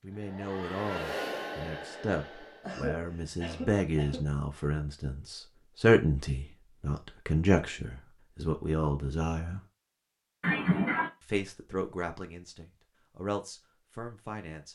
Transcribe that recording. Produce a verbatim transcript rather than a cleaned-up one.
We may know it all. The next step, where Missus Begg is now, for instance. Certainty, not conjecture, is what we all desire. Face the throat-grappling instinct, or else firm finance